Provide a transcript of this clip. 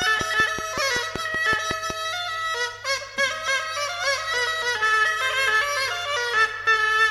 (no speech)